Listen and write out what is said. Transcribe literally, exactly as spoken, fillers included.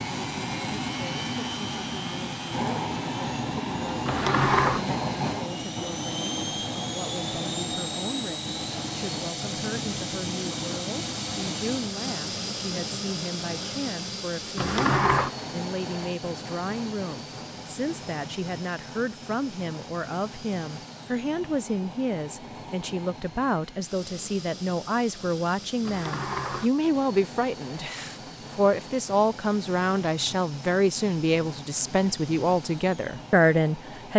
Okay, that's interesting to hear. And that's pretty well documented in the souls of your ring, of what was done with her own ring. Should welcome her into her new world. And June laughed. She had seen him by chance for a few minutes in Lady Mabel's drawing room. Since that she had not heard from him or of him. Her hand was in his, and she looked about as though to see that no eyes were watching them. You may well be frightened. For if this all comes round, I shall very soon be able to dispense with you altogether. Garden had